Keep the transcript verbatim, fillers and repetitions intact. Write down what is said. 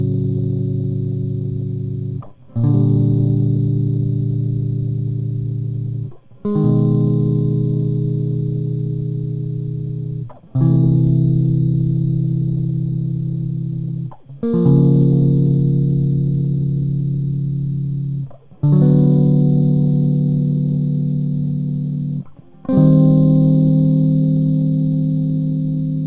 (no speech)